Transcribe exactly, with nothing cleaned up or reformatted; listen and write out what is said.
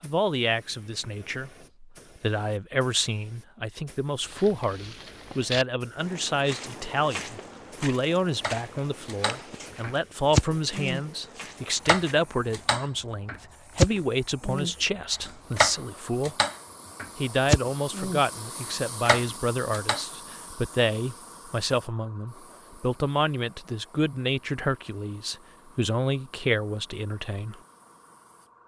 Of all the acts of this nature that I have ever seen, I think the most foolhardy was that of an undersized Italian who lay on his back on the floor and let fall from his hands, extended upward at arm's length, heavy weights upon his chest. The silly fool. He died almost forgotten except by his brother artists, but they, myself among them, built a monument to this good-natured Hercules, whose only care was to entertain.